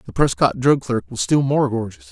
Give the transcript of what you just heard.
the Prescott drug clerk was still more gorgeous.